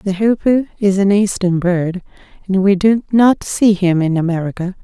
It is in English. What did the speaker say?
The hoopoe is an eastern bird, and we do not see him in America.